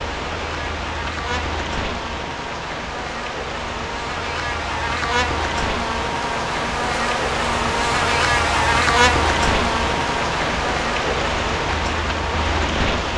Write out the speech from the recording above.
(no speech)